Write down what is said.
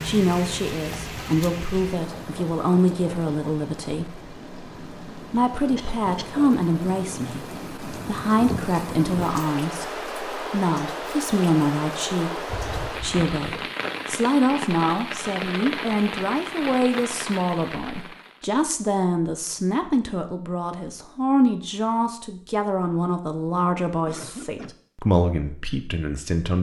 She knows she is, and will prove it if you will only give her a little liberty. My pretty pet, come and embrace me. The hind crept into her arms. Nod, kiss me on my right cheek. She obeyed. Slide off now, said he, and drive away the smaller boy. Just then the snapping turtle brought his horny jaws together on one of the larger boy's feet. Mulligan peeped an instant on